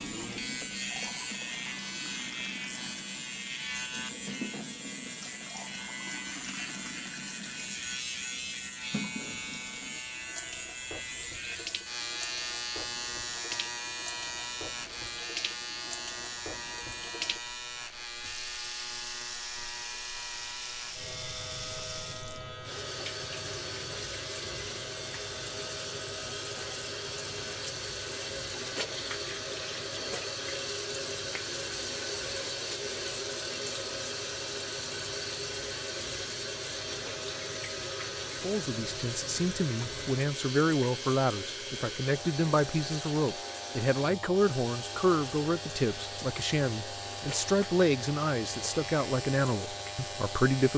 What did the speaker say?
Poles of these tents, it seemed to me, would answer very well for ladders if I connected them by pieces of rope. It had light-colored horns curved over at the tips like a chamois, and striped legs and eyes that stuck out like an antelope. Are pretty difficult